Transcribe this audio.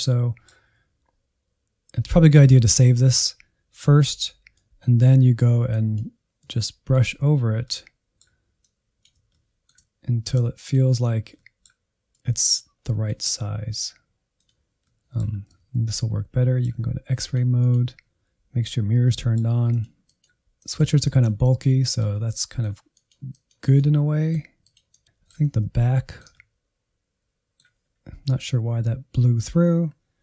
So it's probably a good idea to save this first, and then you go and just brush over it until it feels like it's the right size. This will work better. You can go to X-ray mode, make sure mirror's turned on. Sweatshirts are kind of bulky, so that's kind of good in a way. I think the back, I'm not sure why that blew through.